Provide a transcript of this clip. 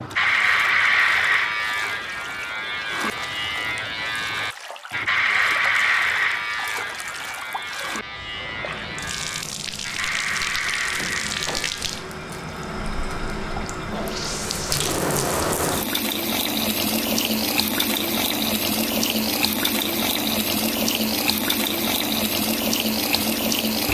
(no speech)